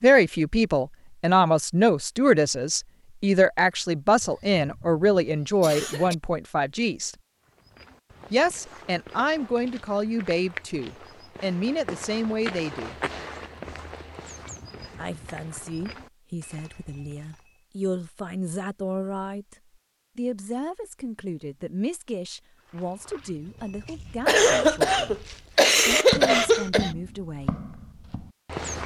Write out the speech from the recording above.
Very few people, and almost no stewardesses, either actually bustle in or really enjoy 1.5 Gs. Yes, and I'm going to call you babe too, and mean it the same way they do. I fancy, he said with a leer, you'll find that all right. The observers concluded that Miss Gish wants to do a little dancing shortly. Then Spendy moved away.